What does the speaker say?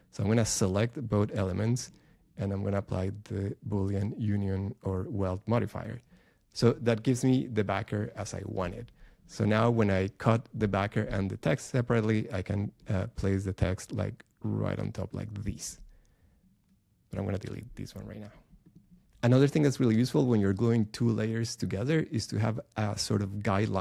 So I'm going to select both elements, and I'm going to apply the Boolean union or weld modifier. So that gives me the backer as I want it. So now when I cut the backer and the text separately, I can place the text like right on top like this. But I'm going to delete this one right now. Another thing that's really useful when you're gluing two layers together is to have a sort of guideline